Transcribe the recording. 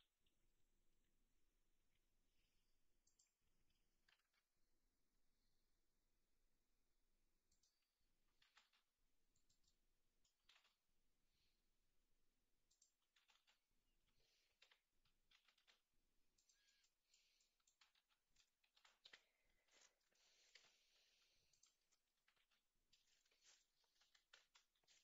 (no speech)